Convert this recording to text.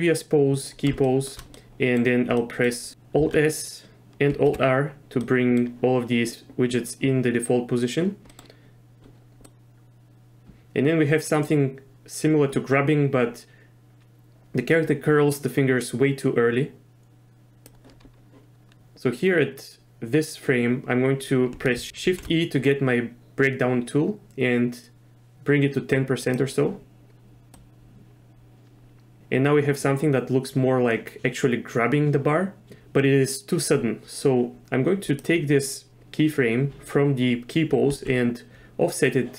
previous pose, key pose, and then I'll press Alt S and Alt R to bring all of these widgets in the default position. And then we have something similar to grabbing, but the character curls the fingers way too early. So here at this frame, I'm going to press Shift E to get my breakdown tool and bring it to 10% or so. And now we have something that looks more like actually grabbing the bar, but it is too sudden. So I'm going to take this keyframe from the key pose and offset it